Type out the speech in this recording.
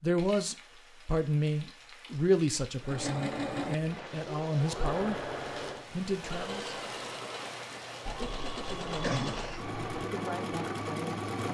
There was, pardon me, really such a person, and at all in his power, hinted Travis.